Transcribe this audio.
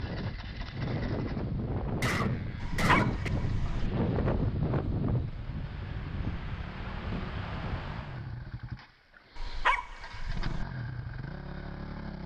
(no speech)